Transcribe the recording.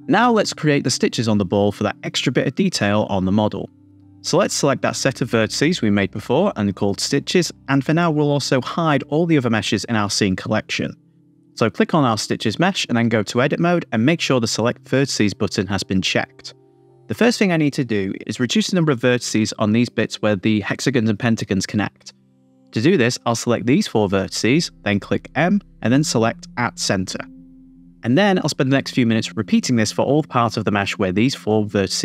Now let's create the stitches on the ball for that extra bit of detail on the model. So let's select that set of vertices we made before and called stitches, and for now we'll also hide all the other meshes in our scene collection. So click on our stitches mesh and then go to edit mode and make sure the select vertices button has been checked. The first thing I need to do is reduce the number of vertices on these bits where the hexagons and pentagons connect. To do this, I'll select these 4 vertices, then click M and then select at center. And then I'll spend the next few minutes repeating this for all parts of the mesh where these 4 vertices